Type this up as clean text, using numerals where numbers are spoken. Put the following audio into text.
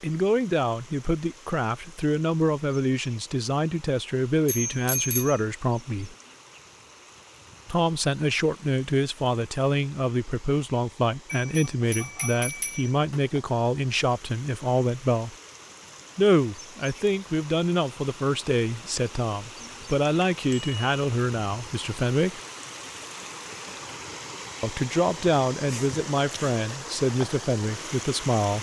In going down, you put the craft through a number of evolutions designed to test your ability to answer the rudders promptly. Tom sent a short note to his father telling of the proposed long flight and intimated that he might make a call in Shopton if all went well. "No, I think we've done enough for the first day," said Tom, "but I'd like you to handle her now, Mr. Fenwick." "To drop down and visit my friend," said Mr. Fenwick with a smile.